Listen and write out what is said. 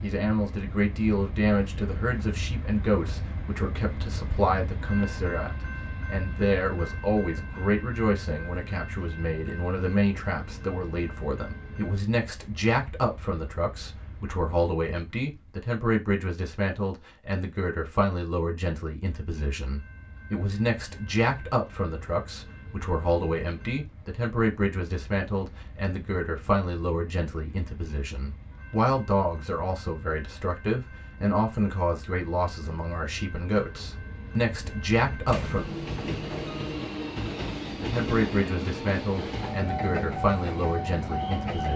These animals did a great deal of damage to the herds of sheep and goats which were kept to supply the commissariat, and there was always great rejoicing when a capture was made in one of the many traps that were laid for them. It was next jacked up from the trucks, which were hauled away empty, the temporary bridge was dismantled, and the girder finally lowered gently into position. It was next jacked up from the trucks, which were hauled away empty, the temporary bridge was dismantled, and the girder finally lowered gently into position. Wild dogs are also very destructive, and often cause great losses among our sheep and goats. Next jacked up from the temporary bridge was dismantled, and the girder finally lowered gently into position.